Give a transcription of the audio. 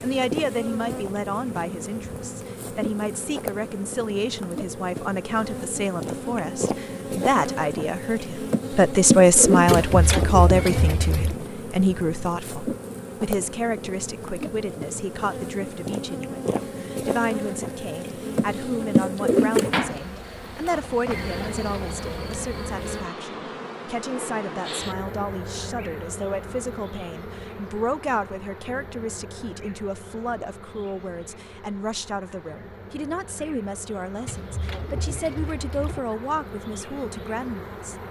and the idea that he might be led on by his interests, that he might seek a reconciliation with his wife on account of the sale of the forest, that idea hurt him. But this boy's smile at once recalled everything to him, and he grew thoughtful. With his characteristic quick-wittedness, he caught the drift of each innuendo, divined whence it came, at whom and on what ground it was aimed, and that afforded him, as it always did, a certain satisfaction. Catching sight of that smile, Dolly shuddered as though at physical pain, broke out with her characteristic heat into a flood of cruel words, and rushed out of the room. He did not say we must do our lessons, but she said we were to go for a walk with Miss Hoole to grandmamma's.